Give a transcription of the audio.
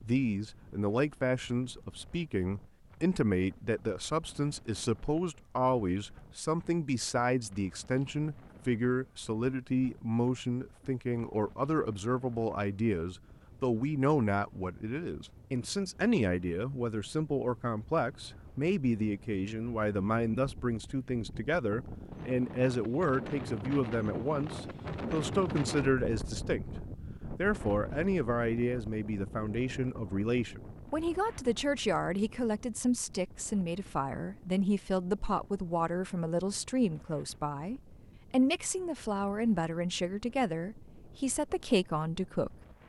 These, in the like fashions of speaking, intimate that the substance is supposed always something besides the extension, figure, solidity, motion, thinking, or other observable ideas, though we know not what it is. And since any idea, whether simple or complex, may be the occasion why the mind thus brings two things together, and as it were takes a view of them at once, though still considered as distinct. Therefore, any of our ideas may be the foundation of relation. When he got to the churchyard, he collected some sticks and made a fire. Then he filled the pot with water from a little stream close by, and mixing the flour and butter and sugar together, he set the cake on to cook.